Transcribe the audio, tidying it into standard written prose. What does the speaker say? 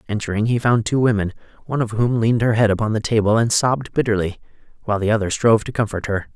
Entering, he found 2 women, one of whom leaned her head upon the table and sobbed bitterly, while the other strove to comfort her.